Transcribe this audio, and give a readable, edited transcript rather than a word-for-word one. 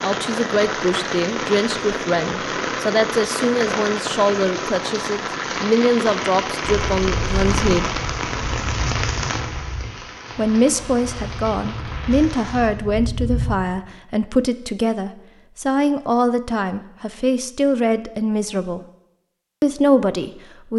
I'll choose a great bush there, drenched with rain, so that as soon as one's shoulder touches it, millions of drops drip on one's head. When Miss Voice had gone, Ninta Herd went to the fire and put it together, sighing all the time, her face still red and miserable. With nobody,